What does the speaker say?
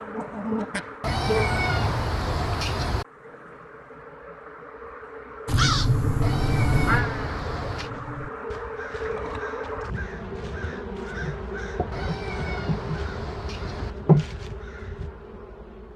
(no speech)